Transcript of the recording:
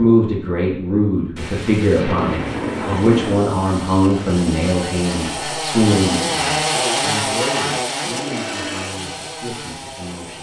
moved a great rood with a figure upon it, of which one arm hung from the nailed hand, swinging